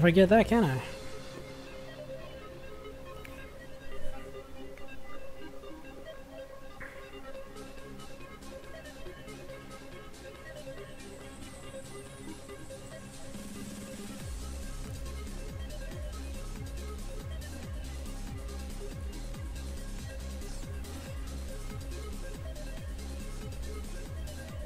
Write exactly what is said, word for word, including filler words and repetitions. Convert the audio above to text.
Forget that, can I?